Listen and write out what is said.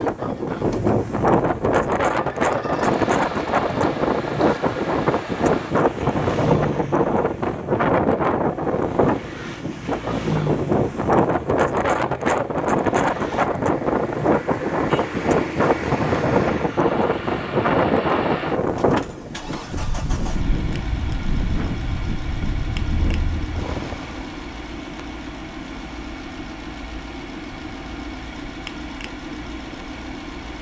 (no speech)